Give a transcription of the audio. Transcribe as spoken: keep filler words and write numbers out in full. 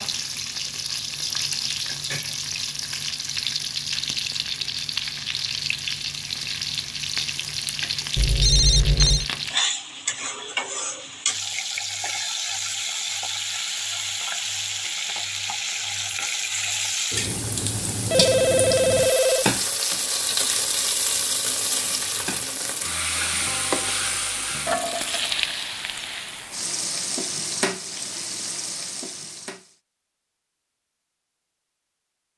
(no speech)